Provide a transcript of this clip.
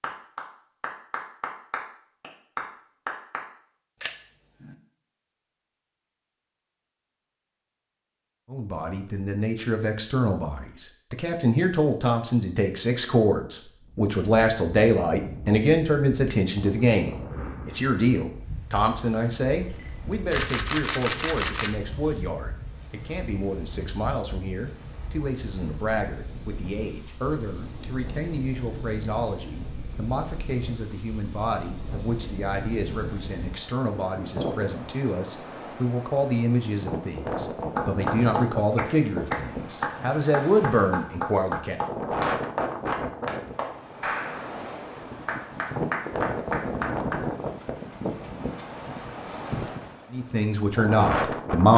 Own body than the nature of external bodies. The captain here told Thompson to take 6 cords, which would last till daylight, and again turned his attention to the game. "It's your deal. Thompson," I say, "we'd better take 3 or 4 cords at the next wood yard. It can't be more than 6 miles from here." 2 Aces and a braggart with the age. Further, to retain the usual phraseology, the modifications of the human body, of which the ideas represent external bodies as present to us, we will call the images of things, though they do not recall the figure of things. "How does that wood burn?" inquired the captain. "Many things which are not. The mind